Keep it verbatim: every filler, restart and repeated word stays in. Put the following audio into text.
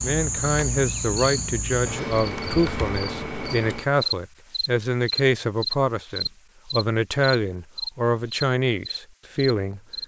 Mankind has the right to judge of truthfulness in a Catholic, as in the case of a Protestant, of an Italian, or of a Chinese, feeling